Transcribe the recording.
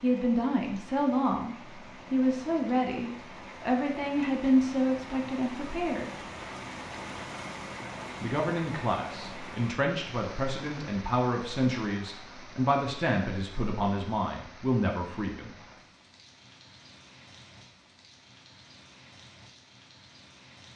He had been dying so long. He was so ready. Everything had been so expected and prepared. The governing class, entrenched by the precedent and power of centuries, and by the stamp it has put upon his mind, will never free him.